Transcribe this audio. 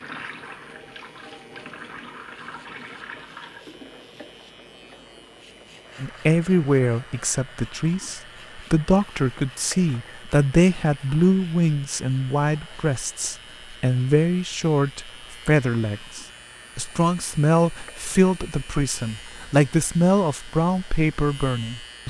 And everywhere except the trees, the doctor could see that they had blue wings and wide breasts and very short feather legs. A strong smell filled the prison, like the smell of brown paper burning.